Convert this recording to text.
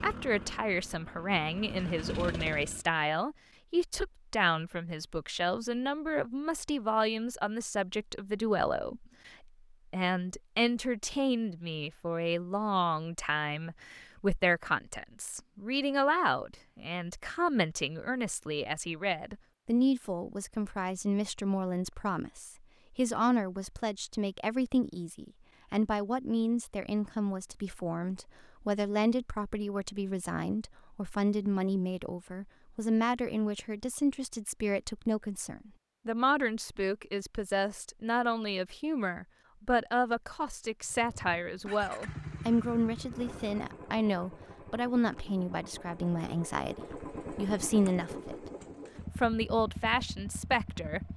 After a tiresome harangue in his ordinary style, he took down from his bookshelves a number of musty volumes on the subject of the duello, and entertained me for a long time with their contents, reading aloud and commenting earnestly as he read. The needful was comprised in Mr. Morland's promise. His honor was pledged to make everything easy, and by what means their income was to be formed, whether landed property were to be resigned, or funded money made over, was a matter in which her disinterested spirit took no concern. The modern spook is possessed not only of humor, but of a caustic satire as well. I'm grown wretchedly thin, I know, but I will not pain you by describing my anxiety. You have seen enough of it. From the old-fashioned spectre,